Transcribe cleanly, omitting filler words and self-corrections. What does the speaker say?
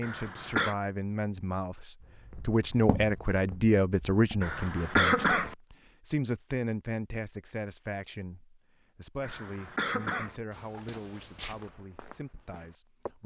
should survive in men's mouths, to which no adequate idea of its original can be attached. Seems a thin and fantastic satisfaction, especially when you consider how little we should probably sympathize